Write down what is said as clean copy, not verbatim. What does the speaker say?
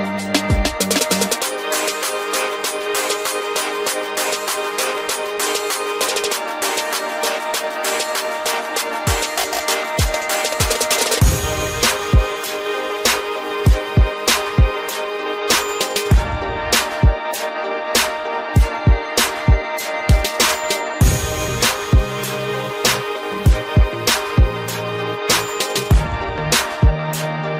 (no speech)